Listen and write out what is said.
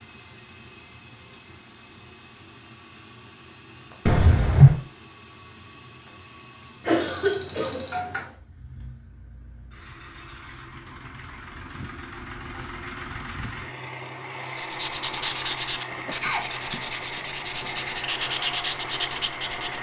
(no speech)